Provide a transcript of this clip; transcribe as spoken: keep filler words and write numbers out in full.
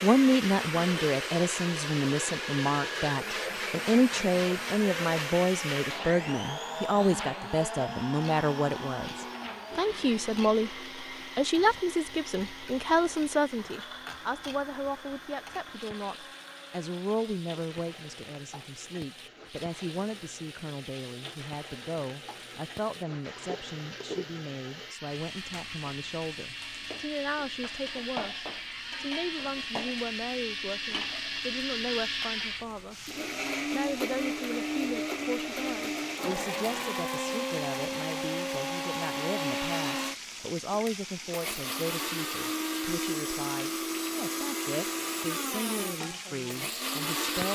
One need not wonder at Edison's reminiscent remark that in any trade any of my boys made with Bergman, he always got the best of them, no matter what it was. Thank you, said Molly, as she left Missus Gibson in careless uncertainty as to whether her offer would be accepted or not. As a rule, we never waked Mister Edison from sleep, but as he wanted to see Colonel Bailey, who had to go, I felt that an exception should be made, so I went and tapped him on the shoulder. In an hour she was taken worse. Some neighbour ran to the room where Mary was working. They did not know where to find her father. Mary had only seen him a few minutes before she died. They suggested that the secret of it might be that he did not live in the past, but was always looking forward to a greater future, to which he replied, "Yes, that's it. He was singularly free, and his spell